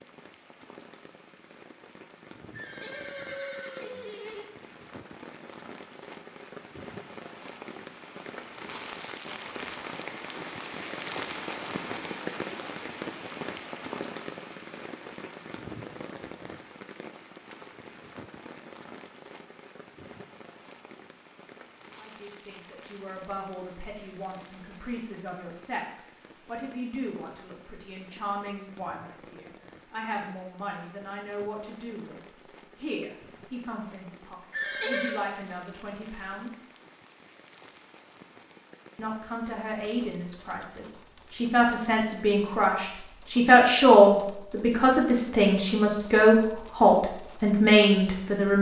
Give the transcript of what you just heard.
Think that you are above all the petty wants and caprices of your sex. But if you do want to look pretty and charming, why, my dear, I have more money than I know what to do with. Here," he fumbled in his pocket, "would you like another £20?" Not come to her aid in this crisis. She felt a sense of being crushed. She felt sure that because of this thing she must go halt and maimed for the